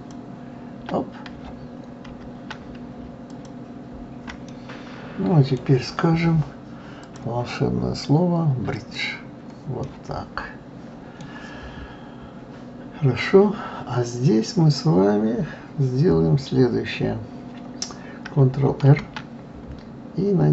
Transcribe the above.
Hop. Ну а теперь скажем волшебное слово bridge. Вот так. Хорошо. А здесь мы с вами сделаем следующее. Ctrl-R и